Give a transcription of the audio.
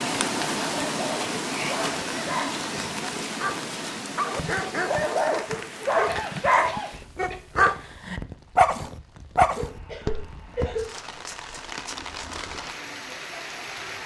(no speech)